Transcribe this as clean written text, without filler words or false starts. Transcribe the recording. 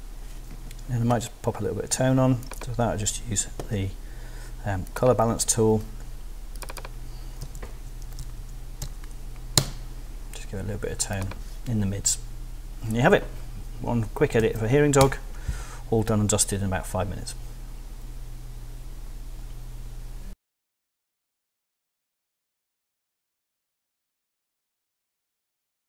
And I might just pop a little bit of tone on. So for that I just use the colour balance tool. Just give it a little bit of tone in the mids. And you have it. One quick edit for Hearing Dog, all done and dusted in about 5 minutes.